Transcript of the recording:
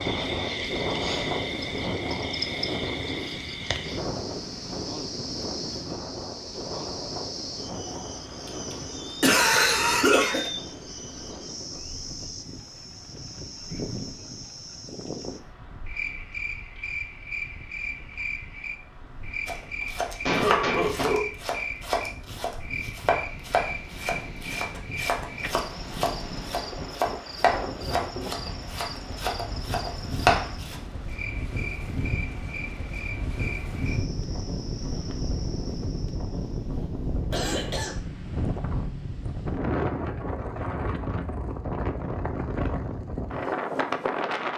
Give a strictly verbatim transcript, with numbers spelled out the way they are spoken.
(no speech)